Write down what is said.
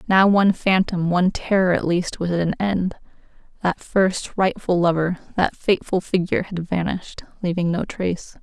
Now one phantom, one terror at least, was at an end. That first rightful lover, that fateful figure had vanished, leaving no trace.